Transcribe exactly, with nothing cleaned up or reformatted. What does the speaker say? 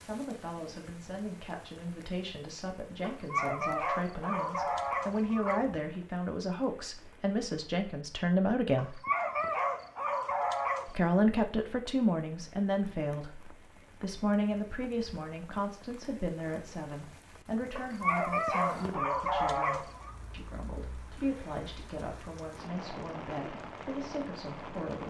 Some of the fellows had been sending Ketch an invitation to sup at Jenkinson's off Tripe and Onions, and when he arrived there he found it was a hoax, and Missus Jenkins turned him out again. Caroline kept it for two mornings, and then failed. This morning and the previous morning Constance had been there at seven, and returned home without seeing either of the children. She grumbled, to be obliged to get up from one's nice warm bed for the sake of some poor little